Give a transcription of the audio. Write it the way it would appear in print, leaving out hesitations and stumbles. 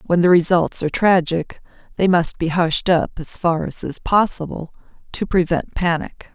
When the results are tragic, they must be hushed up as far as is possible to prevent panic.